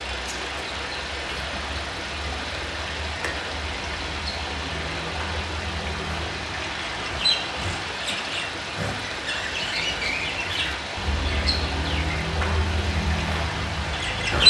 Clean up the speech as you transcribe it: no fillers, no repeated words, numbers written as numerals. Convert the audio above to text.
(no speech)